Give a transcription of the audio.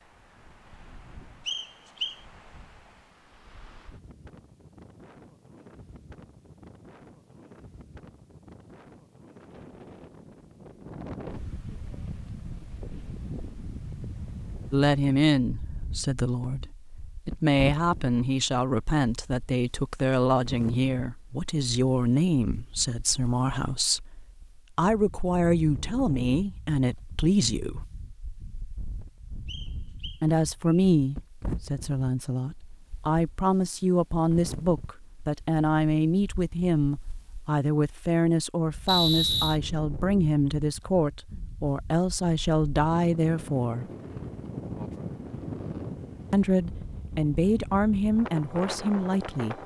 "Let him in," said the Lord. "It may happen he shall repent that they took their lodging here." "What is your name?" said Sir Marhaus. "I require you tell me, an it please you." "And as for me," said Sir Launcelot, "I promise you upon this book that an I may meet with him, either with fairness or foulness, I shall bring him to this court, or else I shall die therefore." And bade arm him and horse him lightly,